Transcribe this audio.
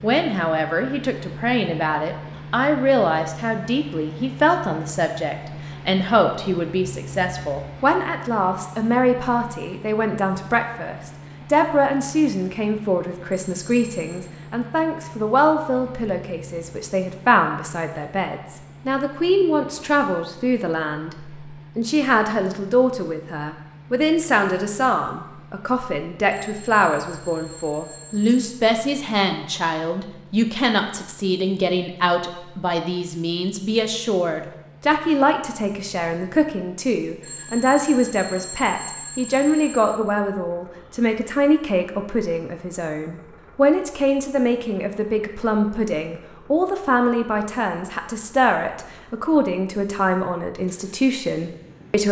When, however, he took to praying about it, I realized how deeply he felt on the subject, and hoped he would be successful. When at last, a merry party, they went down to breakfast, Deborah and Susan came forward with Christmas greetings and thanks for the well-filled pillowcases which they had found beside their beds. Now the Queen once travelled through the land, and she had her little daughter with her. Within sounded a psalm. A coffin decked with flowers was borne forth. "Loose Bessie's hand, child. You cannot succeed in getting out by these means, be assured." Jackie liked to take a share in the cooking too, and as he was Deborah's pet, he generally got the wherewithal to make a tiny cake or pudding of his own. When it came to the making of the big plum pudding, all the family by turns had to stir it according to a time-honoured institution.